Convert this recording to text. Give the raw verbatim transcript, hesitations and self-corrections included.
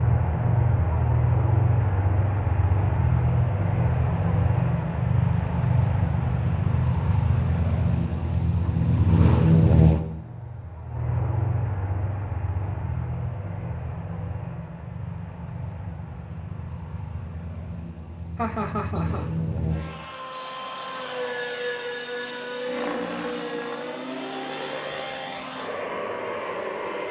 Hahaha.